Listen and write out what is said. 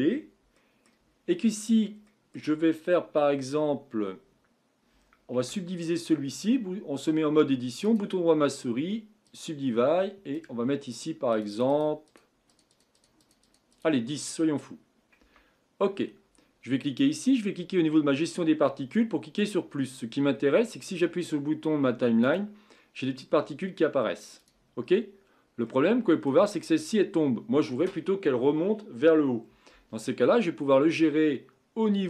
et qu'ici, je vais faire par exemple, on va subdiviser celui-ci, on se met en mode édition, bouton droit ma souris, subdivide, et on va mettre ici par exemple, allez 10, soyons fous. Ok, je vais cliquer ici, je vais cliquer au niveau de ma gestion des particules pour cliquer sur plus. Ce qui m'intéresse, c'est que si j'appuie sur le bouton de ma timeline, j'ai des petites particules qui apparaissent. Ok? Le problème que vous pouvez voir, c'est que celle-ci, elle tombe. Moi, je voudrais plutôt qu'elle remonte vers le haut. Dans ces cas-là, je vais pouvoir le gérer au niveau